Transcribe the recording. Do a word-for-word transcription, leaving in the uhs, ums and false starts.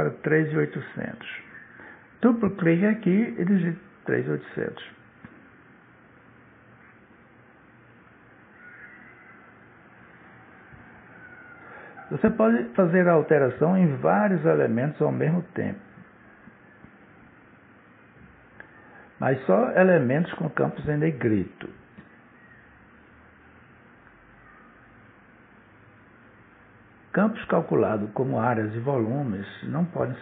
três mil e oitocentos. Duplo clique aqui e digite três mil e oitocentos. Você pode fazer a alteração em vários elementos ao mesmo tempo, mas só elementos com campos em negrito. Campos calculados como áreas e volumes não podem